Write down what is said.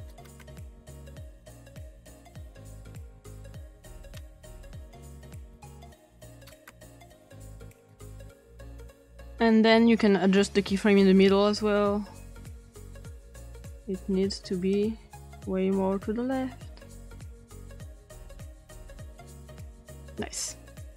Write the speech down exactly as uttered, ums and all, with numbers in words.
And then you can adjust the keyframe in the middle as well. It needs to be way more to the left. Nice.